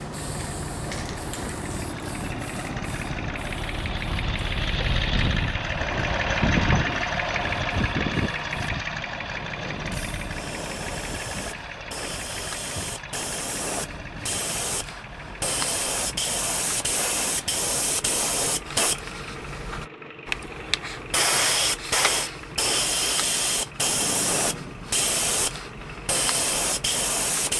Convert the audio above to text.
(no speech)